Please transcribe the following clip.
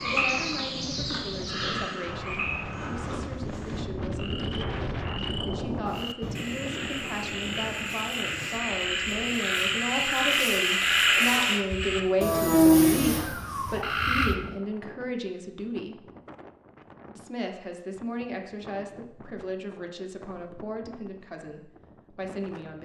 Whatever might be particular to their separation, her sister's affliction was unbearable, and she thought with the tears of compassion of that violent sorrow which Marianne was in all probability not merely giving way to as a relief, but pleading and encouraging as a duty. Smith has this morning exercised the privilege of riches upon a poor dependent cousin by sending me on